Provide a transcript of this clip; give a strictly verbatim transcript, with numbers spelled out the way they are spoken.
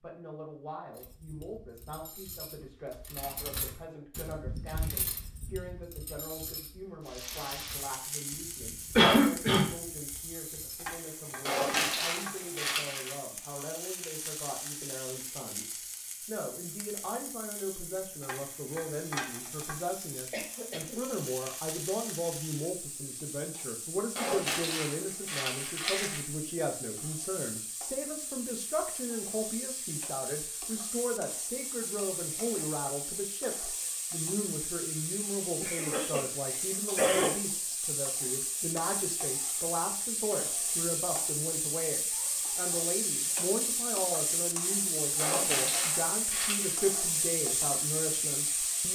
but in a little while you mold this mouthpiece of the distressed matter of the peasant good understanding, fearing that the general good humor might flag for lack of amusement, indulgence sneers at the fickleness of words, how easily they fell in love, how readily they forgot even their own sons. No, indeed, I desire no possession unless the world envies you for possessing it, and furthermore, I would not involve you Eumolpus in this adventure, for what is the good of giving an innocent man with your troubles with which he has no concern? Save us from destruction, and Colpius, he shouted, restore that sacred robe and holy rattle to the ship. The moon with her innumerable painted stars, like even the wild beasts to their food, the magistrates, the last resort, who rebuffed and went away. And the lady, mortify all as an unusual example, died to see the fifth day without nourishment.